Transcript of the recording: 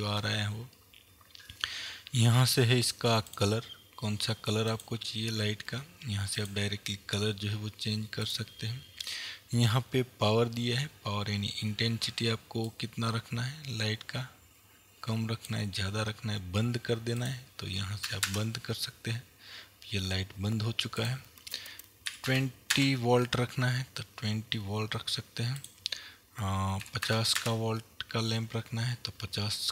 आ रहे हैं वो। यहाँ से है इसका कलर, कौन सा कलर आपको चाहिए लाइट का, यहाँ से आप डायरेक्टली कलर जो है वो चेंज कर सकते हैं। यहाँ पे पावर दिया है, पावर यानी इंटेंसिटी आपको कितना रखना है लाइट का, कम रखना है, ज़्यादा रखना है, बंद कर देना है, तो यहाँ से आप बंद कर सकते हैं। ये लाइट बंद हो चुका है। 20 वोल्ट रखना है तो 20 वोल्ट रख सकते हैं। 50 का वोल्ट का लैंप रखना है तो 50